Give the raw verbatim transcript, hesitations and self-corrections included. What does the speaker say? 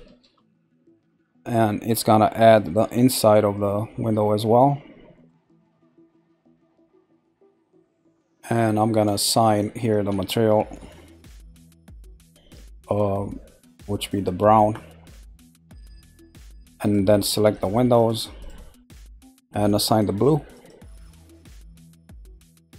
and it's gonna add the inside of the window as well. And I'm gonna assign here the material, uh, which be the brown, and then select the windows and assign the blue.